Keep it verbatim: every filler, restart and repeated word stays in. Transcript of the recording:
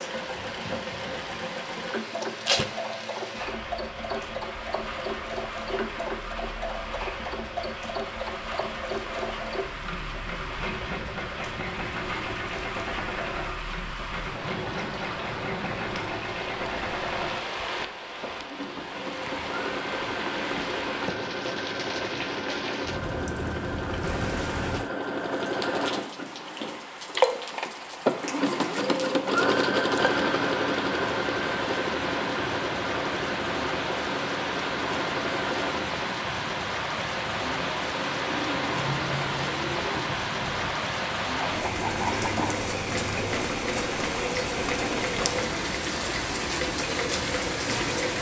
(no speech)